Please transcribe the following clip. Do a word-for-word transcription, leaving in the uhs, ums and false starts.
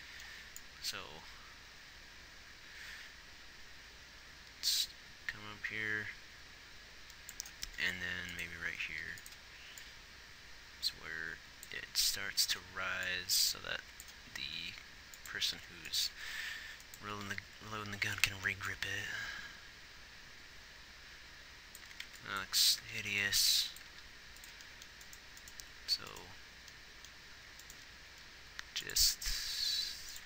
So let's come up here, and then maybe right here is where it starts to rise, so that the person who's loading the, loading the gun can regrip it. That looks hideous. So just